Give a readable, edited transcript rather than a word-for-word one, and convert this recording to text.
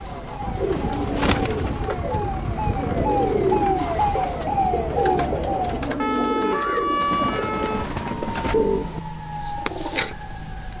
(no speech)